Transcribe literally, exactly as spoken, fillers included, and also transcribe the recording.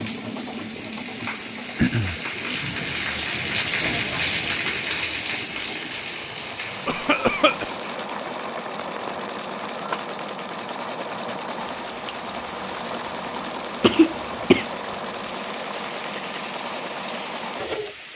(no speech)